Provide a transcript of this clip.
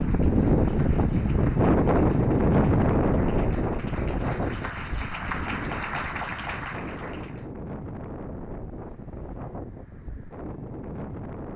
(no speech)